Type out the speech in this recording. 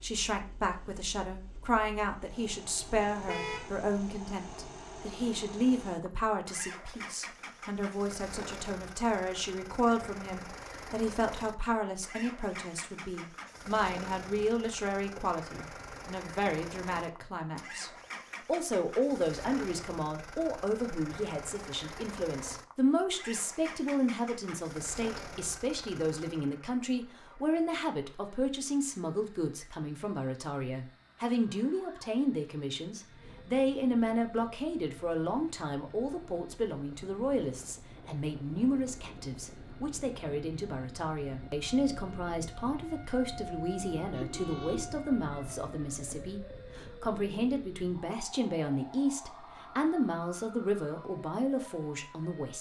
She shrank back with a shudder, crying out that he should spare her own contempt, that he should leave her the power to seek peace, and her voice had such a tone of terror as she recoiled from him that he felt how powerless any protest would be. Mine had real literary quality, and a very dramatic climax. Also, all those under his command, or over whom he had sufficient influence. The most respectable inhabitants of the state, especially those living in the country, were in the habit of purchasing smuggled goods coming from Barataria. Having duly obtained their commissions, they in a manner blockaded for a long time all the ports belonging to the royalists and made numerous captives, which they carried into Barataria. The nation is comprised part of the coast of Louisiana to the west of the mouths of the Mississippi, comprehended between Bastion Bay on the east and the mouths of the river or Bayou Laforge on the west.